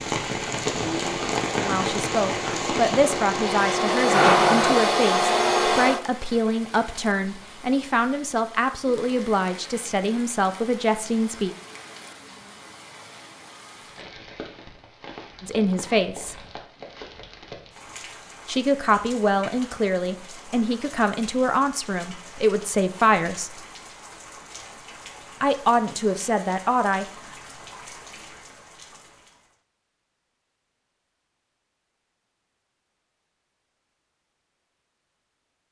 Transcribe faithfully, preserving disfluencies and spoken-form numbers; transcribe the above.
While she spoke, but this brought his eyes to hers again, into her face, bright, appealing, upturned, and he found himself absolutely obliged to steady himself with a jesting speech in his face. She could copy well and clearly, and he could come into her aunt's room. It would save fires. I oughtn't to have said that, ought I?